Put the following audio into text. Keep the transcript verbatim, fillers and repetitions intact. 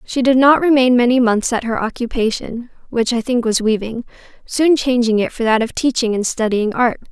She did not remain many months at her occupation, which I think was weaving, soon changing it for that of teaching and studying art.